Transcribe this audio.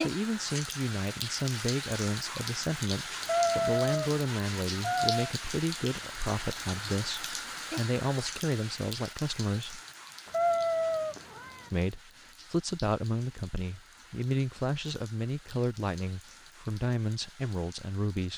They even seemed to unite in some vague utterance of the sentiment that the landlord and landlady will make a pretty good profit out of this, and they almost carry themselves like customers. Maid flits about among the company, emitting flashes of many-colored lightning from diamonds, emeralds, and rubies.